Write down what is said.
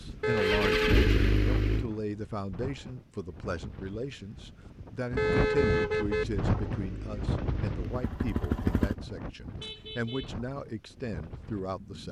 and a large family helped to lay the foundation for the pleasant relations that have continued to exist between us and the white people in that section, and which now extend throughout the South.